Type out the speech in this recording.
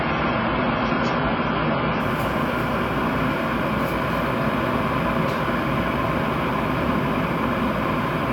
(no speech)